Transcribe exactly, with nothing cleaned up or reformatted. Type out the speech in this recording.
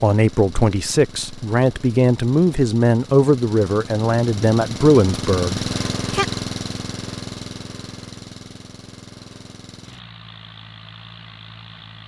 On April twenty-sixth, Grant began to move his men over the river and landed them at Bruinsburg.